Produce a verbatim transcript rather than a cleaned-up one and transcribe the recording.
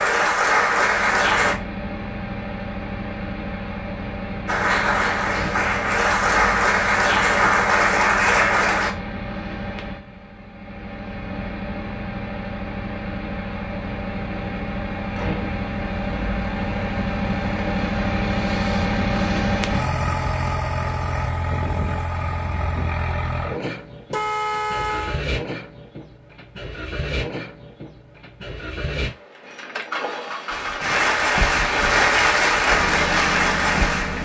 (no speech)